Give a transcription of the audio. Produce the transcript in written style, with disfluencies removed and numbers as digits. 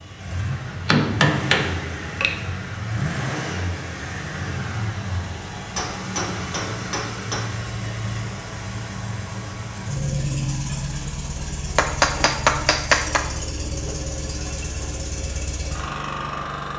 (no speech)